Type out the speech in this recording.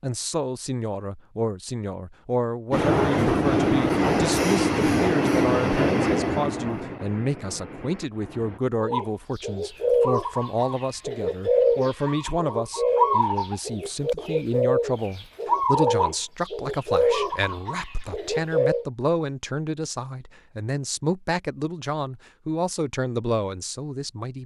and so signora, or signor, or whatever you prefer to be, dismiss the fears that our appearance has caused you, and make us acquainted with your good or evil fortunes, for from all of us together, or from each one of us, you will receive sympathy in your trouble." Little John struck like a flash, and rap! The tanner met the blow and turned it aside, and then smote back at Little John, who also turned the blow, and so this mighty